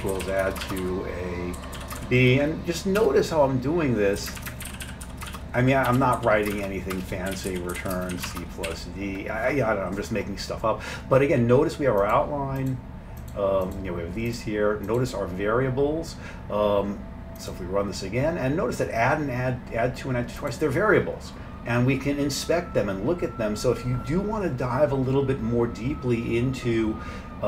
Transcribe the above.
equals add to a B. And just notice how I'm doing this. I mean, I'm not writing anything fancy, return C plus D. I don't know, I'm just making stuff up. But again, notice we have our outline. We have these here. Notice our variables. So if we run this again, and notice that add to and add to twice, they're variables. And we can inspect them and look at them. So if you do want to dive a little bit more deeply into